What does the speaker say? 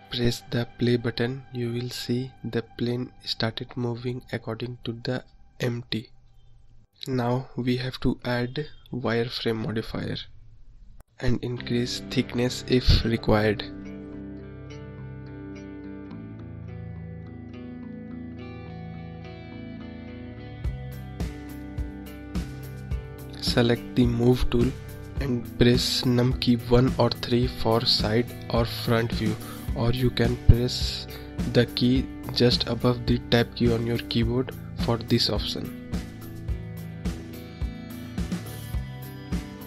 press the play button, you will see the plane started moving according to the MT. Now we have to add wireframe modifier and increase thickness if required. Select the move tool and press num key 1 or 3 for side or front view, or you can press the key just above the tab key on your keyboard for this option.